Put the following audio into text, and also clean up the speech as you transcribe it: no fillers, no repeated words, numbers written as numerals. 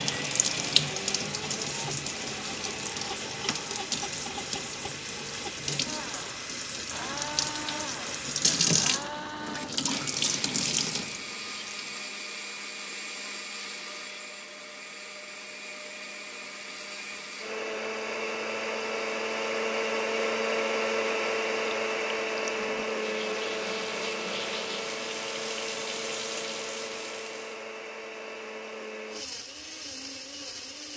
(no speech)